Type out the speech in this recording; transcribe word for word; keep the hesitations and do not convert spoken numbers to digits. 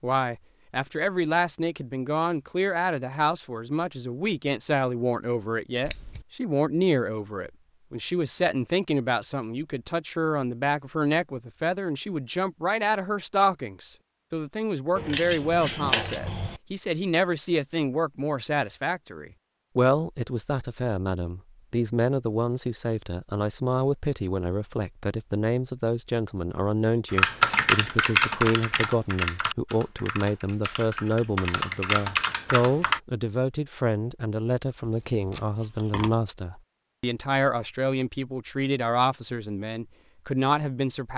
Why, after every last Nick had been gone clear out of the house for as much as a week, Aunt Sally warn't over it yet. She warn't near over it. When she was settin' thinking about something, you could touch her on the back of her neck with a feather and she would jump right out of her stockings. So the thing was working very well, Tom said. He said he never see a thing work more satisfactory. Well, it was that affair, madam. These men are the ones who saved her, and I smile with pity when I reflect that if the names of those gentlemen are unknown to you, it is because the Queen has forgotten them, who ought to have made them the first noblemen of the realm. Gold, a devoted friend, and a letter from the King, our husband and master. The entire Australian people treated our officers and men could not have been surpassed.